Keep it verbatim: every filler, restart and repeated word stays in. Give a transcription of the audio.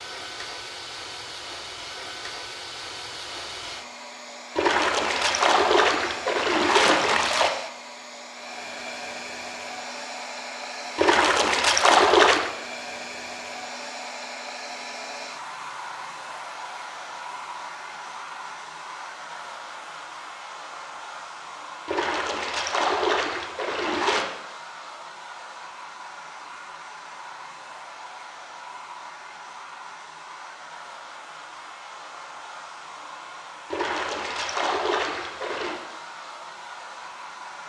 (no speech)